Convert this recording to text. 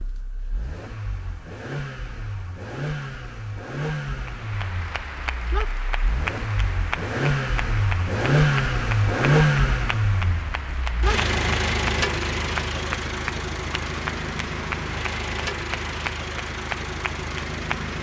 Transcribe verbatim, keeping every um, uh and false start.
(no speech)